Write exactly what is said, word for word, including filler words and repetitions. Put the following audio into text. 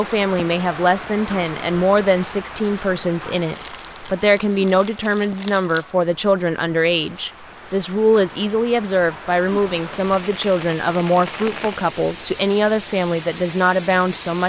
family may have less than ten and more than sixteen persons in it, but there can be no determined number for the children under age. This rule is easily observed by removing some of the children of a more fruitful couple to any other family that does not abound so much